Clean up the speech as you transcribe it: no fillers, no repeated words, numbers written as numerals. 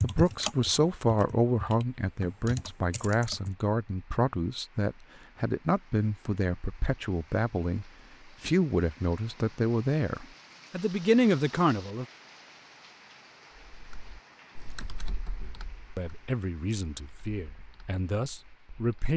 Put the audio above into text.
The brooks were so far overhung at their brinks by grass and garden produce that, had it not been for their perpetual babbling, few would have noticed that they were there. At the beginning of the carnival, I had every reason to fear, and thus repay